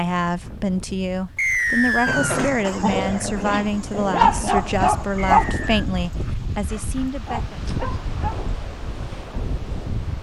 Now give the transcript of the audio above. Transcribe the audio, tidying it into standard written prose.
I have been to you than the reckless spirit of the man surviving to the last. Sir Jasper laughed faintly as he seemed to beckon.